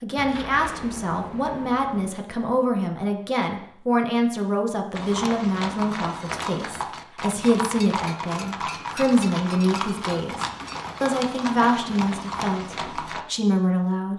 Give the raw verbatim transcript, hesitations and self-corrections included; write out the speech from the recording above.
Again he asked himself what madness had come over him, and again, for an answer, rose up the vision of Magdalen Crawford's face, as he had seen it that day, crimsoning beneath his gaze. Thus I think Vashti must have felt, she murmured aloud.